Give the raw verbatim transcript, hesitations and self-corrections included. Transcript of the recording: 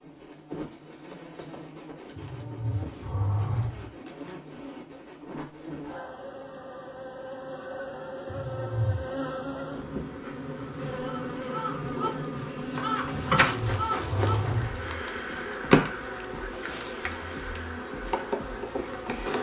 (no speech)